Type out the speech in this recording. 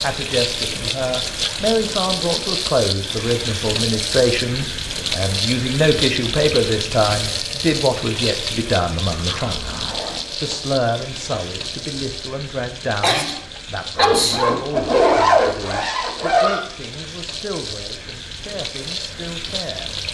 At a gesture from her, Mary Farnsworth was closed for rhythmical ministrations, and using no tissue paper this time, did what was yet to be done among the trunks. To slur and sully, to belittle and drag down, that was what we always tried to do. But great things were still great, and fair things still fair.